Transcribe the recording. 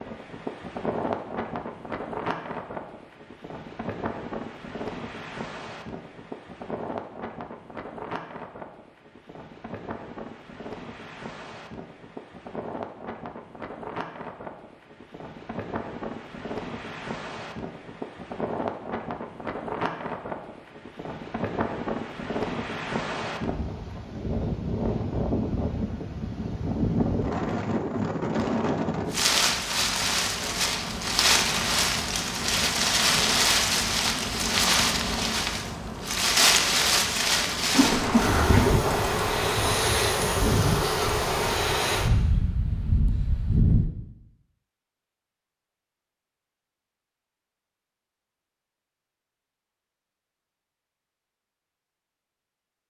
(no speech)